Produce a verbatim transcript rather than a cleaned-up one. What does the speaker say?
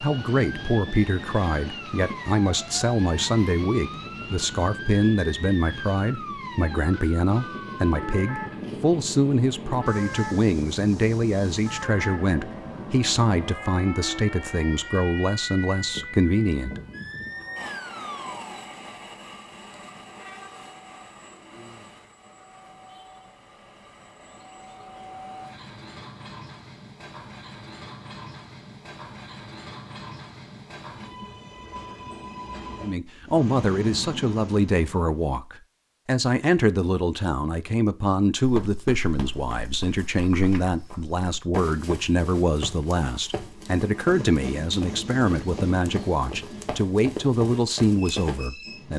How great, poor Peter cried, yet I must sell my Sunday week, the scarf pin that has been my pride, my grand piano, and my pig. Full soon his property took wings, and daily as each treasure went, he sighed to find the state of things grow less and less convenient. Oh, Mother, it is such a lovely day for a walk. As I entered the little town, I came upon two of the fishermen's wives interchanging that last word which never was the last, and it occurred to me as an experiment with the magic watch to wait till the little scene was over